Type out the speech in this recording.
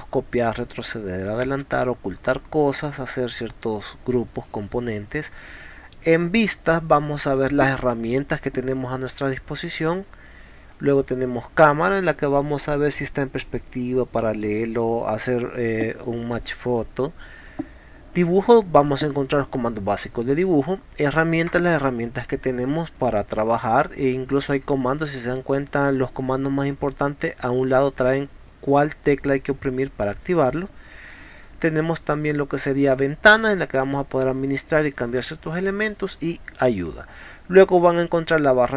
copiar, retroceder, adelantar, ocultar cosas, hacer ciertos grupos, componentes. En vistas vamos a ver las herramientas que tenemos a nuestra disposición. Luego tenemos cámara, en la que vamos a ver si está en perspectiva, paralelo, hacer un match foto. Dibujo, vamos a encontrar los comandos básicos de dibujo. Herramientas, las herramientas que tenemos para trabajar, e incluso hay comandos, si se dan cuenta, los comandos más importantes a un lado traen cuál tecla hay que oprimir para activarlo. Tenemos también lo que sería ventana, en la que vamos a poder administrar y cambiar ciertos elementos, y ayuda. Luego van a encontrar la barra